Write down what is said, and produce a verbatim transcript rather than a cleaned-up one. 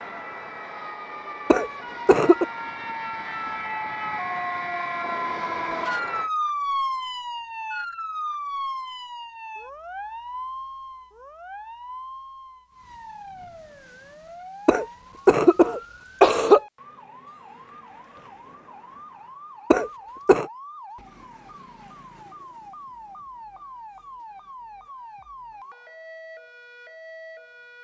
(no speech)